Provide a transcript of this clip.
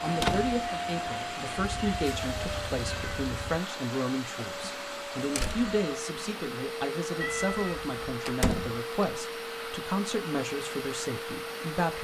On the 30th of April, the first engagement took place between the French and Roman troops, and in a few days subsequently I visited several of my countrymen at their request to concert measures for their safety and baptism.